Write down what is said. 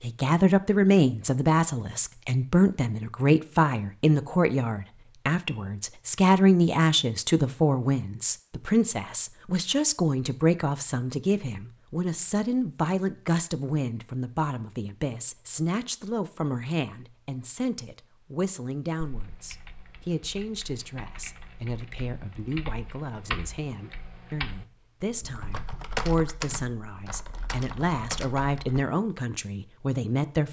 They gathered up the remains of the basilisk and burnt them in a great fire in the courtyard, afterwards scattering the ashes to the four winds. The princess was just going to break off some to give him, when a sudden violent gust of wind from the bottom of the abyss snatched the loaf from her hand and sent it whistling downwards. He had changed his dress and had a pair of new white gloves in his hand, journey this time towards the sunrise, and at last arrived in their own country, where they met their